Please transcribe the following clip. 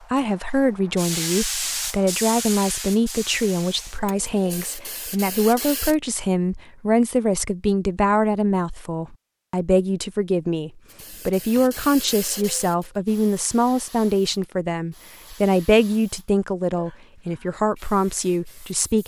"I have heard," rejoined the youth, "that a dragon lies beneath the tree on which the prize hangs, and that whoever approaches him runs the risk of being devoured at a mouthful. I beg you to forgive me, but if you are conscious yourself of even the smallest foundation for them, then I beg you to think a little, and if your heart prompts you, to speak